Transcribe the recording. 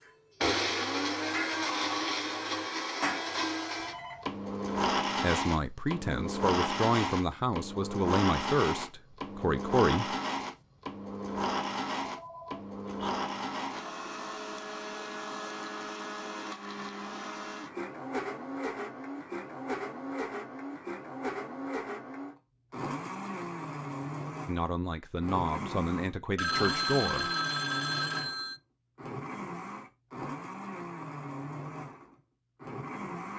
As my pretense for withdrawing from the house was to allay my thirst, Cory Cory, not unlike the knobs on an antiquated church door,